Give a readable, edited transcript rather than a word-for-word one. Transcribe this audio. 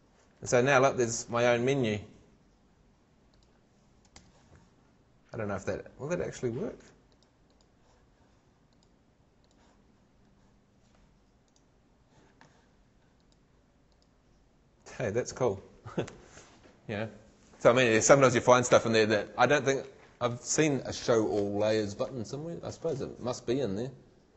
And so now look, there's my own menu. I don't know if will that actually work? Hey, that's cool. Yeah. So I mean, sometimes you find stuff in there that I don't think I've seen a show all layers button somewhere. I suppose it must be in there.